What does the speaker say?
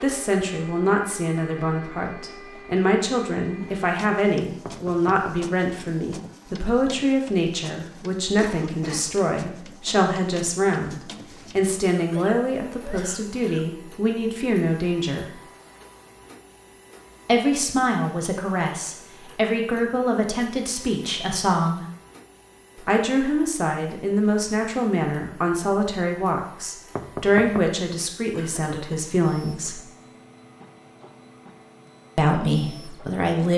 This century will not see another Bonaparte, and my children, if I have any, will not be rent from me. The poetry of nature, which nothing can destroy, shall hedge us round, and standing loyally at the post of duty, we need fear no danger. Every smile was a caress, every gurgle of attempted speech a song. I drew him aside in the most natural manner on solitary walks, during which I discreetly sounded his feelings. About me, whether I live